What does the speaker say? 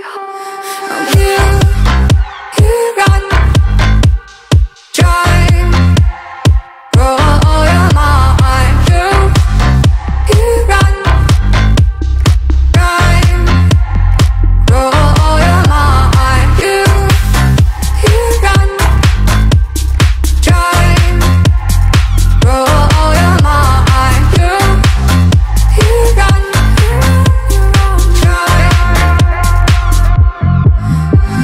(no speech)